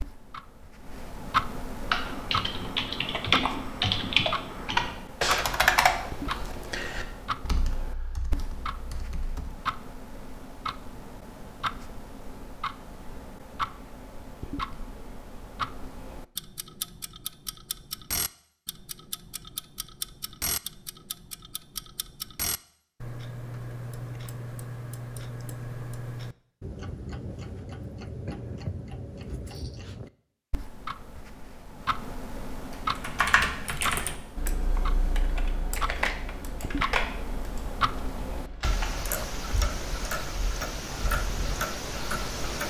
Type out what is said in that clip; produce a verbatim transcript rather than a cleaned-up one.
(no speech)